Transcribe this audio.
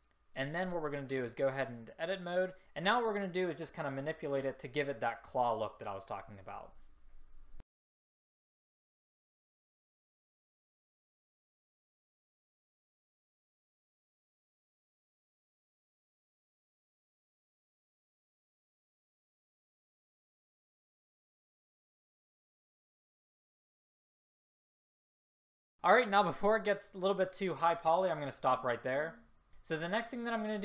And then what we're going to do is go ahead and edit mode. And now what we're going to do is just kind of manipulate it to give it that claw look that I was talking about. Alright, now before it gets a little bit too high poly, I'm going to stop right there. So the next thing that I'm going to